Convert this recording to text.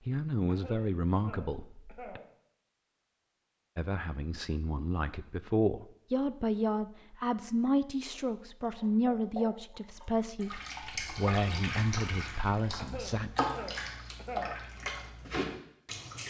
piano was very remarkable, ever having seen one like it before. Yard by yard, Ab's mighty strokes brought him nearer the object of his pursuit, where he entered his palace and sat.